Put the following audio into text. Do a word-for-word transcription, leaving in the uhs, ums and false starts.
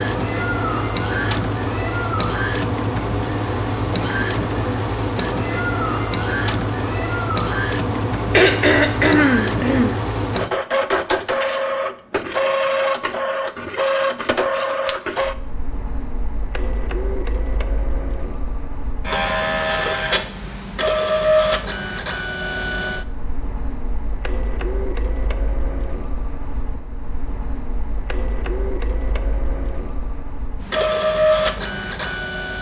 (no speech)